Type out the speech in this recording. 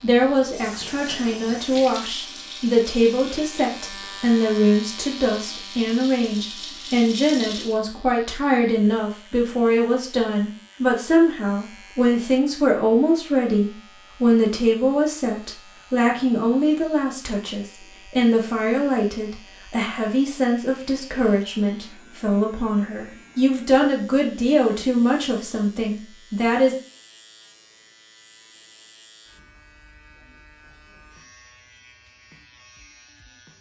There was extra china to wash, the table to set, and the rooms to dust and arrange, and Janet was quite tired enough before it was done. But somehow, when things were almost ready, when the table was set, lacking only the last touches, and the fire lighted, a heavy sense of discouragement fell upon her. "You've done a good deal too much of something. That is